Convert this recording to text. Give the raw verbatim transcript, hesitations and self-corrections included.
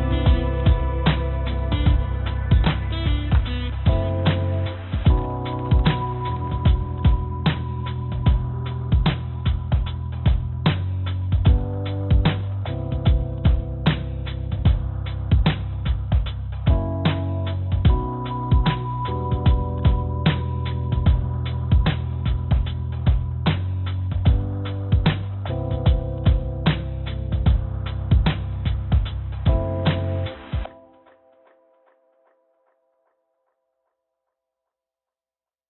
(no speech)